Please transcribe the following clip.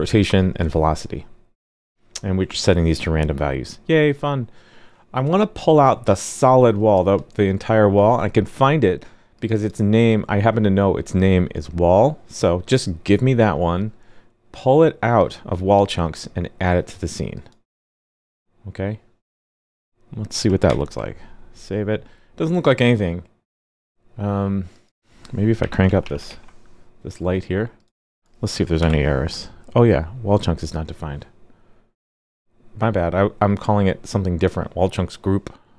rotation, and velocity. And we're just setting these to random values. Yay, fun. I want to pull out the solid wall, the entire wall. I can find it because its name, I happen to know its name is wall. So just give me that one, pull it out of wall chunks, and add it to the scene. Okay. Let's see what that looks like. Save it. Doesn't look like anything. Maybe if I crank up this light here. Let's see if there's any errors. Oh yeah, wall chunks is not defined. My bad, I'm calling it something different. Wall chunks group.